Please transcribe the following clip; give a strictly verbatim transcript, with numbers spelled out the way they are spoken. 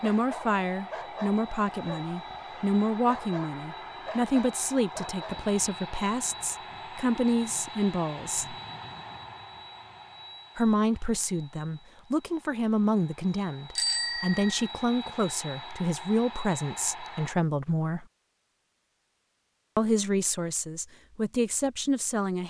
No more fire, no more pocket money, no more walking money, nothing but sleep to take the place of repasts, companies, and balls. Her mind pursued them, looking for him among the condemned, and then she clung closer to his real presence and trembled more. All his resources, with the exception of selling a